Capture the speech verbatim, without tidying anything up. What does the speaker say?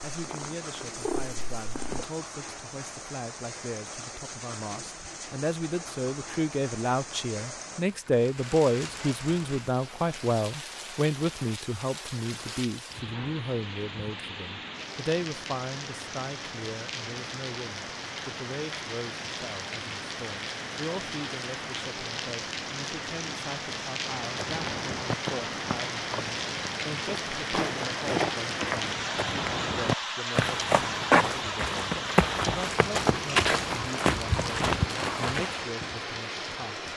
As we can near the ship and fire the guns, we told Fritz to hoist the flag like theirs to the top of our mast, and as we did so, the crew gave a loud cheer. Next day, the boys, whose wounds were now quite well, went with me to help to move the bees to the new home we had made for them. The day was fine, the sky clear, and there was no wind, but the waves rose and fell as in a storm. We all three then left the ship in the boat, and as we came in sight of South Isle, down to the port of Ireland, and just as the train on the whole was going to come, when they had come to the city, about twelve was not just the use of one day, and the next word was the next part.